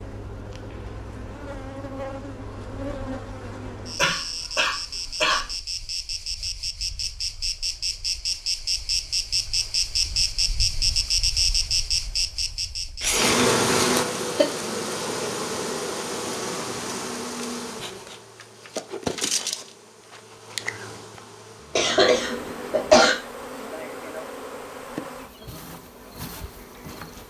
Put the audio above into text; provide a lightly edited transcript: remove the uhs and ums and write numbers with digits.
(no speech)